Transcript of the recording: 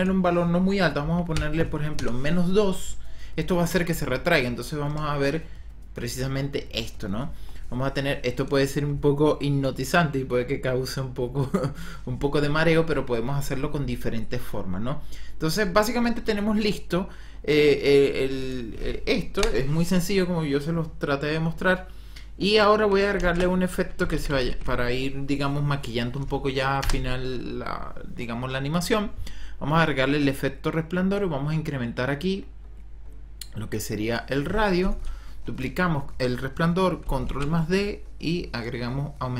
un valor no muy alto, vamos a ponerle por ejemplo -2, esto va a hacer que se retraiga. Entonces vamos a ver precisamente esto, ¿no? Vamos a tener, esto puede ser un poco hipnotizante y puede que cause un poco de mareo, pero podemos hacerlo con diferentes formas, ¿no? Entonces básicamente tenemos listo esto, es muy sencillo como yo se los traté de mostrar. Y ahora voy a agregarle un efecto que se vaya, para ir, digamos, maquillando un poco ya al final, digamos, la animación. Vamos a agregarle el efecto resplandor, vamos a incrementar aquí lo que sería el radio. Duplicamos el resplandor, control+D y agregamos aumentar.